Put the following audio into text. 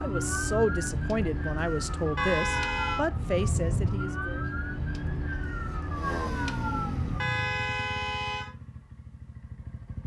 I was so disappointed when I was told this, but Faye says that he is very...